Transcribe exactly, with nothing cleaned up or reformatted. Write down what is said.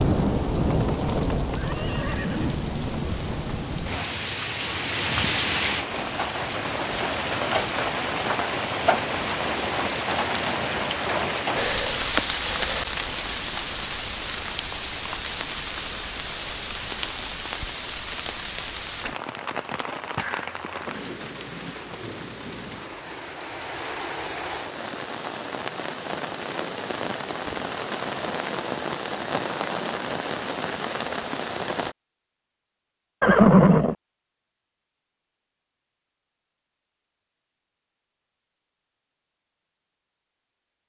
(no speech)